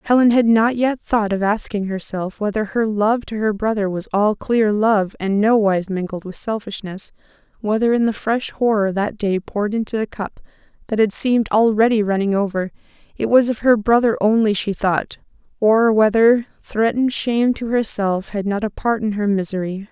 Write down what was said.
Helen had not yet thought of asking herself whether her love to her brother was all clear love and nowise mingled with selfishness, whether in the fresh horror that day poured into the cup that had seemed already running over, it was of her brother only she thought, or whether threatened shame to herself had not a part in her misery,